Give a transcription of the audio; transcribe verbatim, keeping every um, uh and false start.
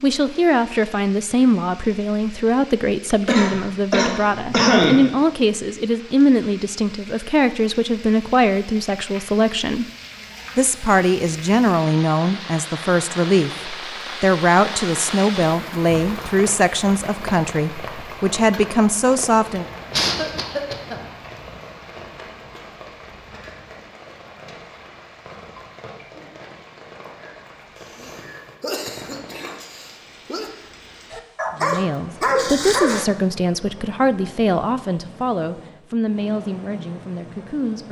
We shall hereafter find the same law prevailing throughout the great subkingdom of the vertebrata, and in all cases it is eminently distinctive of characters which have been acquired through sexual selection. This party is generally known as the first relief. Their route to the snow belt lay through sections of country which had become so soft and males. But this is a circumstance which could hardly fail often to follow from the males emerging from their cocoons